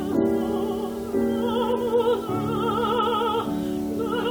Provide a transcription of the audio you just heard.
(no speech)